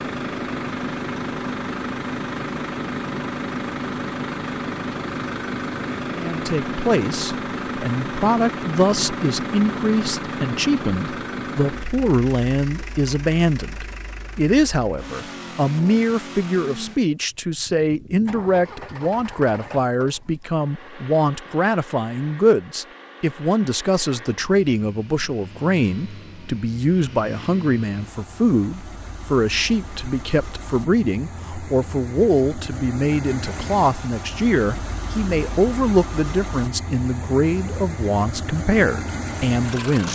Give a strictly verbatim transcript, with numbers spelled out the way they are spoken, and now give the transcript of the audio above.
and take place, and the product thus is increased and cheapened, the poorer land is abandoned. It is, however, a mere figure of speech to say indirect want gratifiers become want-gratifying goods. If one discusses the trading of a bushel of grain to be used by a hungry man for food, for a sheep to be kept for breeding, or for wool to be made into cloth next year, he may overlook the difference in the grade of wants compared, and the win.